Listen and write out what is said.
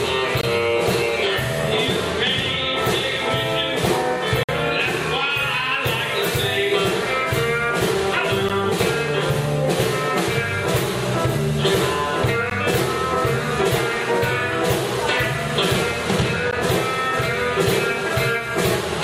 (no speech)